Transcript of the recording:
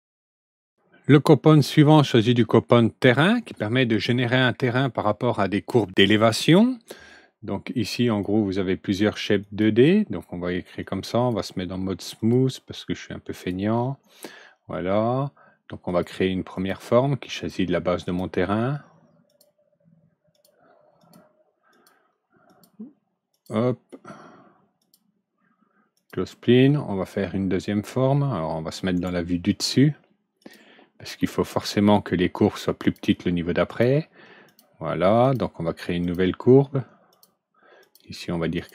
Le coupon suivant s'agit du coupon terrain qui permet de générer un terrain par rapport à des courbes d'élévation. Donc ici, en gros, vous avez plusieurs shapes 2D. Donc on va écrire comme ça. On va se mettre en mode smooth parce que je suis un peu feignant. Voilà. Donc on va créer une première forme qui choisit de la base de mon terrain. Hop. Close plane. On va faire une deuxième forme. Alors on va se mettre dans la vue du dessus. Parce qu'il faut forcément que les courbes soient plus petites le niveau d'après. Voilà. Donc on va créer une nouvelle courbe. Ici on va dire